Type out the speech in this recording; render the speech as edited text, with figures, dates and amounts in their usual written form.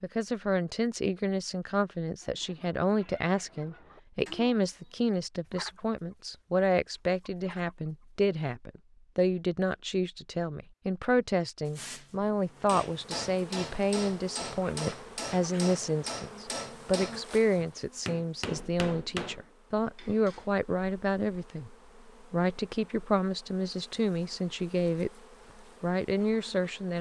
Because of her intense eagerness and confidence that she had only to ask him, it came as the keenest of disappointments. What I expected to happen did happen, though you did not choose to tell me. In protesting, my only thought was to save you pain and disappointment, as in this instance. But experience, it seems, is the only teacher. Thought you are quite right about everything. Right to keep your promise to Mrs. Toomey, since you gave it. Right in your assertion that